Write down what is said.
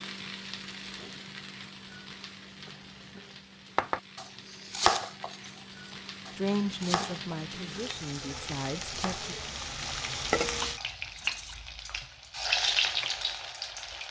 Strangeness of my position, besides, kept it.